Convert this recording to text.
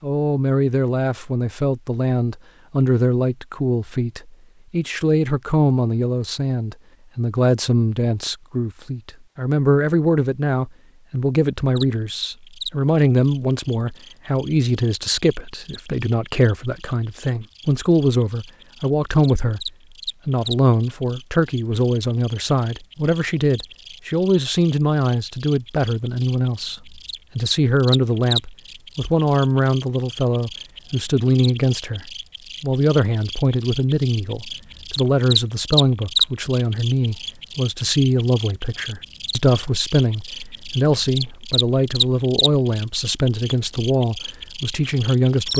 Oh, merry their laugh when they felt the land under their light, cool feet. Each laid her comb on the yellow sand, and the gladsome dance grew fleet. I remember every word of it now, and will give it to my readers, reminding them once more how easy it is to skip it if they do not care for that kind of thing. When school was over, I walked home with her, not alone, for Turkey was always on the other side. Whatever she did, she always seemed in my eyes to do it better than anyone else. And to see her under the lamp, with one arm round the little fellow who stood leaning against her, while the other hand pointed with a knitting needle to the letters of the spelling book which lay on her knee, was to see a lovely picture. Duff was spinning, and Elsie, by the light of a little oil lamp suspended against the wall, was teaching her youngest brother